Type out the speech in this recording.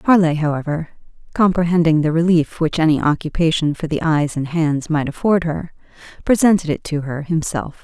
Harley, however, comprehending the relief which any occupation for the eyes and hands might afford her, presented it to her himself.